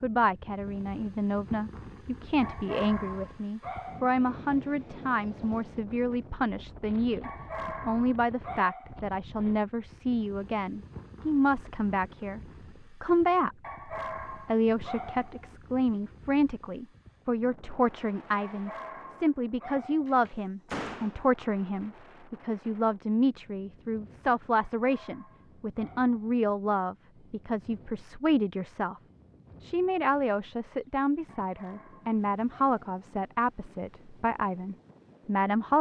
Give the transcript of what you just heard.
Goodbye, Katerina Ivanovna. You can't be angry with me, for I'm 100 times more severely punished than you, only by the fact that I shall never see you again. You must come back here. Come back!" Alyosha kept exclaiming frantically, "For you're torturing Ivan, simply because you love him, and torturing him because you love Dmitri through self-laceration, with an unreal love, because you've persuaded yourself." She made Alyosha sit down beside her, and Madame Holikov sat opposite by Ivan. Madame